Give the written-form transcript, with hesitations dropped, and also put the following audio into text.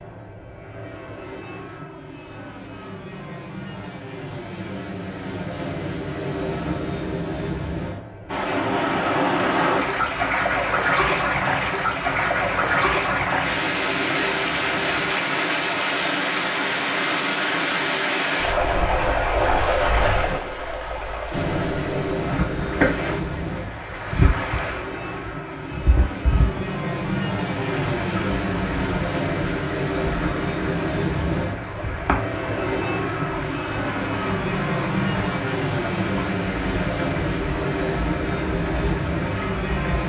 (no speech)